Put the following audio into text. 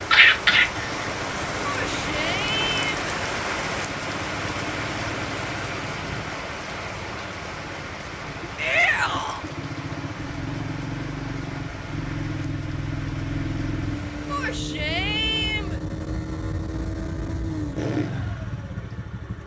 For shame!